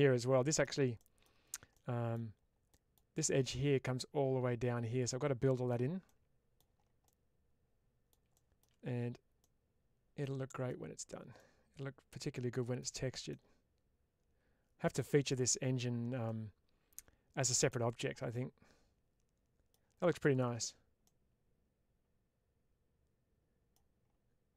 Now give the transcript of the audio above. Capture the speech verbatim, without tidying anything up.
here as well. This actually, um, this edge here comes all the way down here, so I've got to build all that in. And it'll look great when it's done. It'll look particularly good when it's textured. Have to feature this engine um, as a separate object, I think. That looks pretty nice.